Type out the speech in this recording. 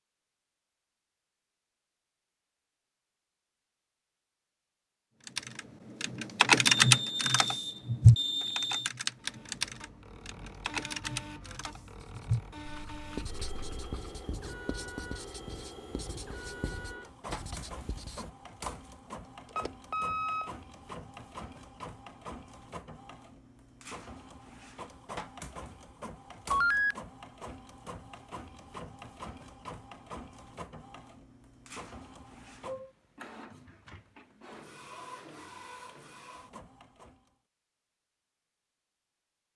(no speech)